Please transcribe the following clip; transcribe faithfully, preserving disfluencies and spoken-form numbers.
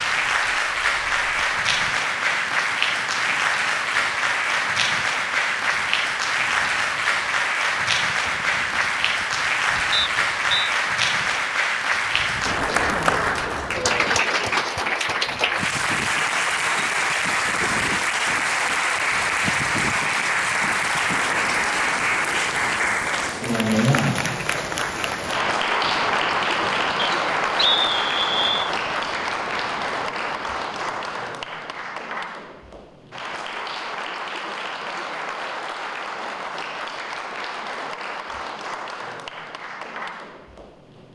(no speech)